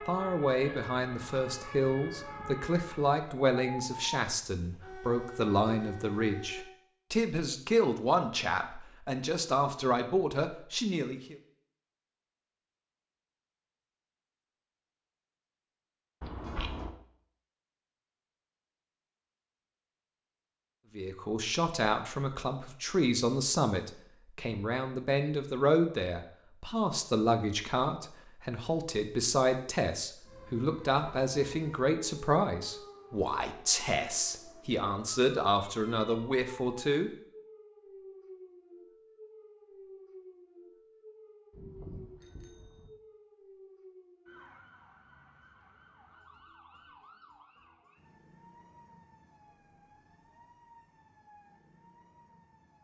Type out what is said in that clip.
Far away behind the first hills, the cliff-like dwellings of Shaston broke the line of the ridge. "Tib has killed one chap, and just after I bought her, she nearly killed..." The vehicle shot out from a clump of trees on the summit, came round the bend of the road there, passed the luggage cart, and halted beside Tess, who looked up as if in great surprise. "Why, Tess," he answered after another whiff or two.